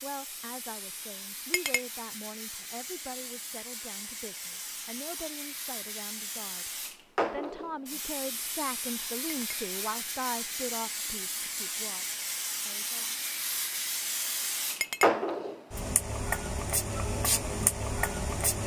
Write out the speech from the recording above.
Well, as I was saying, we waited that morning till everybody was settled down to business, and nobody in sight around the yard. Then Tom, he carried Sack into the lean-to, whilst I stood off a piece to keep watch.